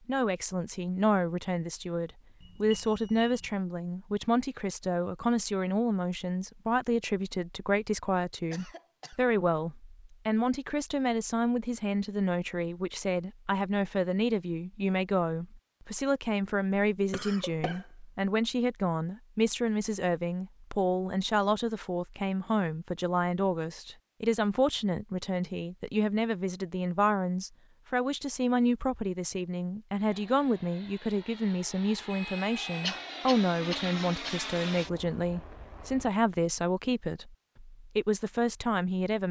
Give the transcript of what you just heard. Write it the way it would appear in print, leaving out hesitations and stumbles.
"No, Excellency, no," returned the steward, with a sort of nervous trembling, which Monte Cristo, a connoisseur in all emotions, rightly attributed to great disquietude. "Very well." And Monte Cristo made a sign with his hand to the notary, which said, "I have no further need of you. You may go." Priscilla came for a merry visit in June, and when she had gone, Mr. and Mrs. Irving, Paul, and Charlotta IV came home for July and August. "It is unfortunate," returned he, "that you have never visited the environs, for I wish to see my new property this evening, and had you gone with me, you could have given me some useful information." "Oh no," returned Monte Cristo negligently. "Since I have this, I will keep it." It was the first time he had ever